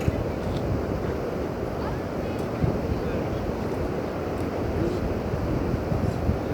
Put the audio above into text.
(no speech)